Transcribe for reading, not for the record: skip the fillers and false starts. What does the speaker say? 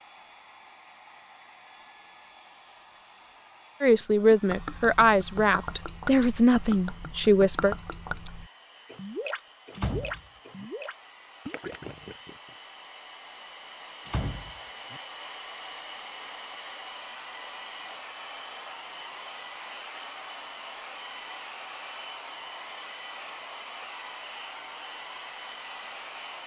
Curiously rhythmic, her eyes rapt. "There was nothing," she whispered.